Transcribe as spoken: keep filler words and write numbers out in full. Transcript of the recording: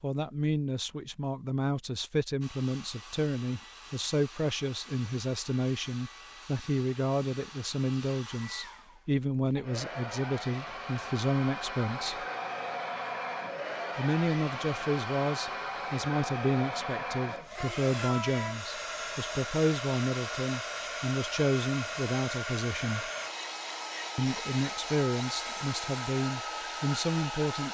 for that meanness which marked them out as fit implements of tyranny was so precious in his estimation that he regarded it with some indulgence, even when it was exhibited at his own expense. The minion of Jeffreys was, as might have been expected, preferred by James, was proposed by Middleton, and was chosen without opposition, and inexperienced must have been in some important